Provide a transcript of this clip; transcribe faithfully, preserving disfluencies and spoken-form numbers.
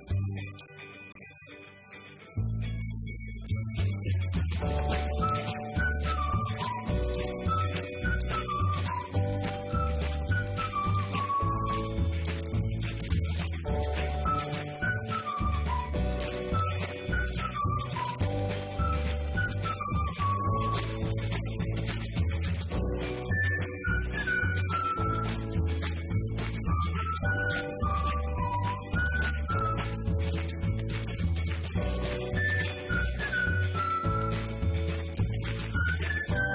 (no speech)